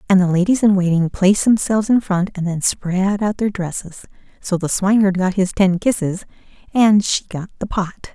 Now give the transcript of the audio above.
And the ladies-in-waiting placed themselves in front and then spread out their dresses. So the swineherd got his 10 kisses, and she got the pot.